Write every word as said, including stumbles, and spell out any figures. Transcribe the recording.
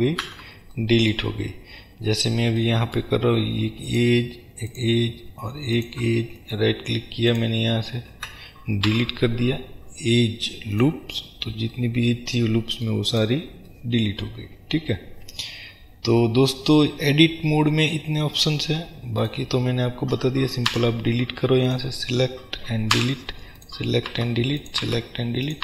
Delete हो गई। जैसे मैं अभी यहाँ पे कर रहा हूँ, एक एज एक एज और एक एज, राइट क्लिक किया मैंने, यहाँ से डिलीट कर दिया एज लूप्स, तो जितनी भी एज थी लूप्स में वो सारी डिलीट हो गई। ठीक है, तो दोस्तों एडिट मोड में इतने ऑप्शंस हैं, बाकी तो मैंने आपको बता दिया। सिंपल आप डिलीट करो, यहाँ से select and delete, select and delete, select and delete.